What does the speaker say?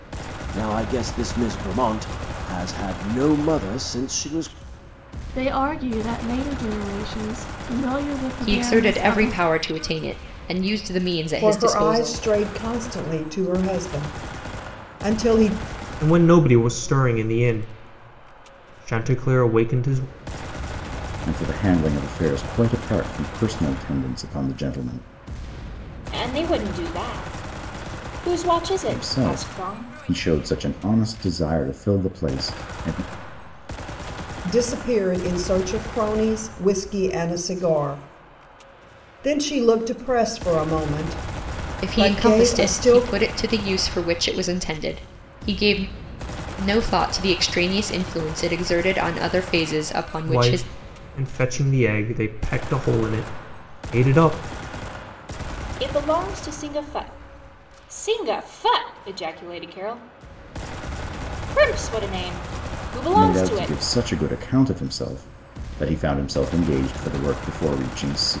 Now I guess this Miss Vermont has had no mother since she was... They argue that later generations, familiar with the... He exerted every power to attain it, and used the means at his disposal. Her eyes strayed constantly to her husband, until he... And when nobody was stirring in the inn, Chanticleer awakened his... And for the handling of affairs quite apart from personal attendance upon the gentleman. And they wouldn't do that. Whose watch is it? Himself, he showed such an honest desire to fill the place, and disappeared in search of cronies, whiskey, and a cigar. Then she looked depressed for a moment. If he encompassed it, he put it to the use for which it was intended. He gave no thought to the extraneous influence it exerted on other phases upon which his... And fetching the egg, they pecked a hole in it, ate it up. It belongs to Singa-Fut. Singa-Fut! Ejaculated Carol. Crimps, what a name! Who belongs to it? No doubt to give such a good account of himself that he found himself engaged for the work before reaching sea.